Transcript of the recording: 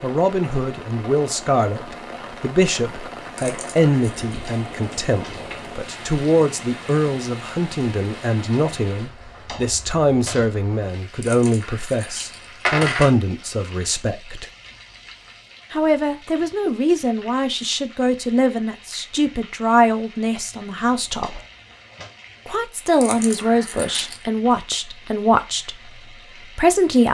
For Robin Hood and Will Scarlet, the bishop had enmity and contempt, but towards the Earls of Huntingdon and Nottingham, this time-serving man could only profess an abundance of respect. However, there was no reason why she should go to live in that stupid dry old nest on the housetop. Quite still on his rosebush, and watched. Presently